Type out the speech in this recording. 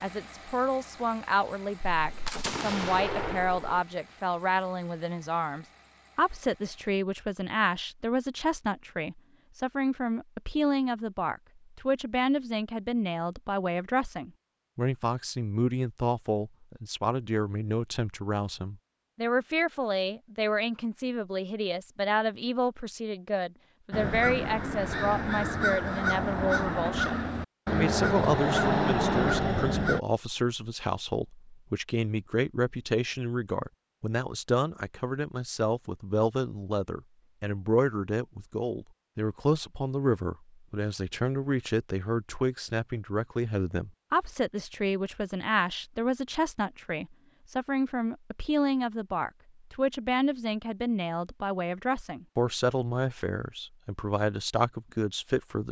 As its portal swung outwardly back, some white-appareled object fell rattling within his arms. Opposite this tree, which was an ash, there was a chestnut tree, suffering from a peeling of the bark, to which a band of zinc had been nailed by way of dressing. Running Fox seemed moody and thoughtful, and Spotted Deer made no attempt to rouse him. They were inconceivably hideous, but out of evil proceeded good, for their very excess wrought in my spirit an inevitable revulsion. He made several others for the ministers and principal officers of his household, which gained me great reputation and regard. When that was done, I covered it myself with velvet and leather, and embroidered it with gold. They were close upon the river, but as they turned to reach it, they heard twigs snapping directly ahead of them. Opposite this tree, which was an ash, there was a chestnut tree, suffering from a peeling of the bark, to which a band of zinc had been nailed by way of dressing. Force settled my affairs, and provided a stock of goods fit for the